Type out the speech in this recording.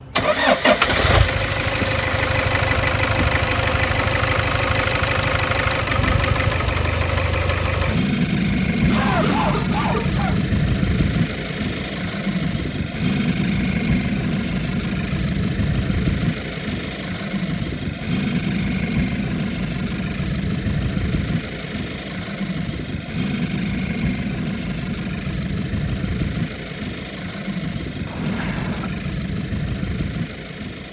(no speech)